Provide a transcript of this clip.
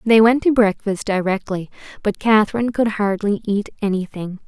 They went to breakfast directly, but Catherine could hardly eat anything.